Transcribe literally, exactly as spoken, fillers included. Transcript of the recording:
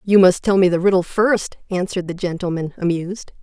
"You must tell me the riddle first," answered the gentleman, amused.